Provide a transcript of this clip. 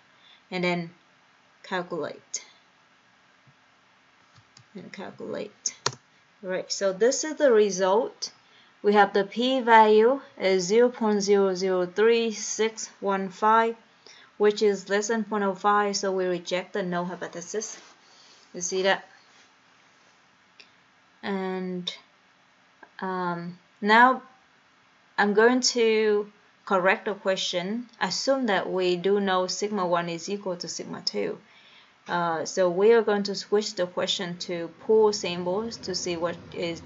and then calculate and calculate. Right, so this is the result. We have the p-value is 0.003615, which is less than 0.05, so we reject the null hypothesis. You see that? And now I'm going to correct the question. Assume that we do know sigma 1 is equal to sigma 2. So we are going to switch the question to pool symbols to see what is